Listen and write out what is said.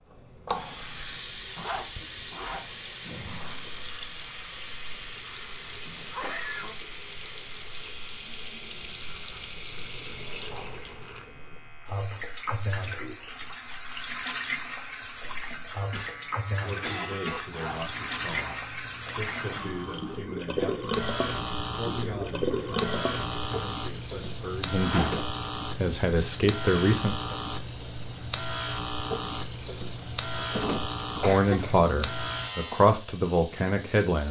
Had escaped their recent Horn and Potter across to the volcanic headland.